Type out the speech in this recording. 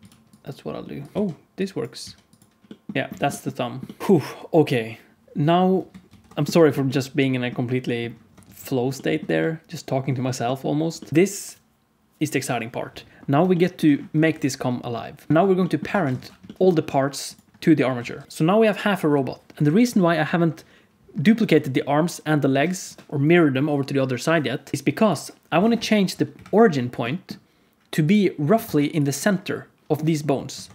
That's what I'll do. Oh, this works. Yeah, that's the thumb. Whew, okay. Now, I'm sorry for just being in a completely flow state there, just talking to myself almost. This is the exciting part. Now we get to make this come alive. Now we're going to parent all the parts to the armature. So now we have half a robot. And the reason why I haven't duplicated the arms and the legs or mirrored them over to the other side yet is because I want to change the origin point to be roughly in the center of these bones.